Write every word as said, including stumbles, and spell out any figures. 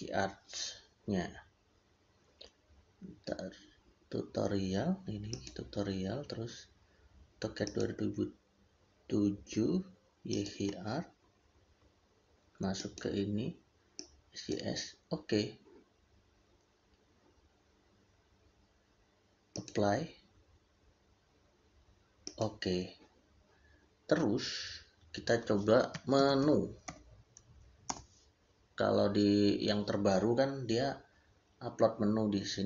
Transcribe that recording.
di arch-nya. Bentar, tutorial ini tutorial terus AutoCAD dua ribu tujuh Y G Art, masuk ke ini S J S, oke, okay. Apply, oke, okay. Terus kita coba menu. Kalau di yang terbaru kan dia upload menu di sini.